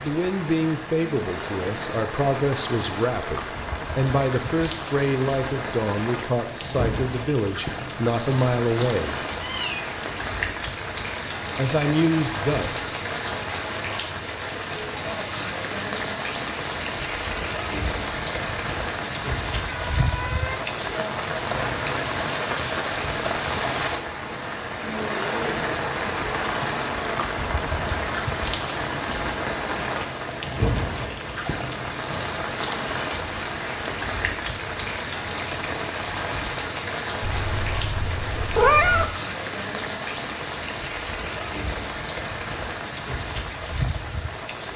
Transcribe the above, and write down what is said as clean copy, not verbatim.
The wind being favorable to us, our progress was rapid, and by the first gray light of dawn we caught sight of the village not a mile away. As I mused thus,